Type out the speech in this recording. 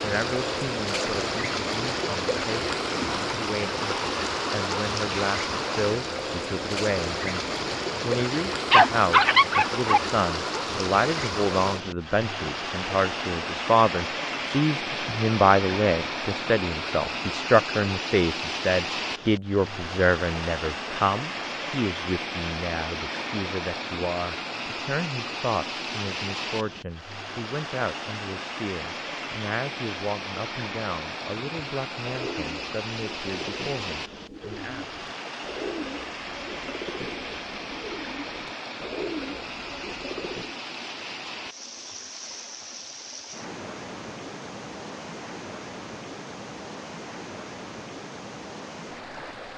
Whenever opinions sort of disagreed on the case, he took it away and when her glass was filled, he took it away and drank it. When he reached the house, his little son, delighted to hold on to the benches and Tarsius, his father, seized him by the leg to steady himself. He struck her in the face and said, "Did your preserver never come? He is with you now, deceiver that you are." To turn his thoughts from his misfortune, he went out into his field, and as he was walking up and down, a little black mankin suddenly appeared before him, and asked,